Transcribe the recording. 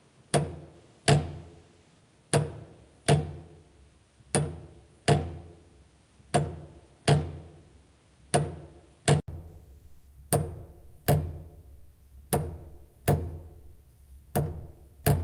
(no speech)